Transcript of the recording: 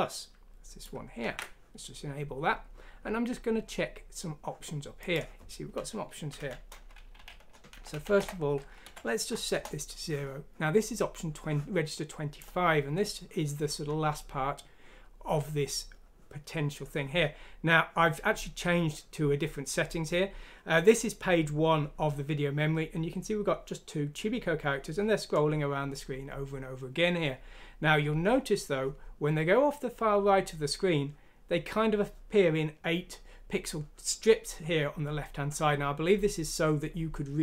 Plus. That's this one here. Let's just enable that. And I'm just going to check some options up here. See, we've got some options here. So first of all, let's just set this to 0. Now this is option 20, register 25, and this is the sort of last part of this potential thing here. Now I've actually changed to a different settings here. This is page 1 of the video memory, and you can see we've got just 2 Chibico characters, and they're scrolling around the screen over and over again here. Now you'll notice though, when they go off the far right of the screen, they kind of appear in 8 pixel strips here on the left hand side. Now I believe this is so that you could read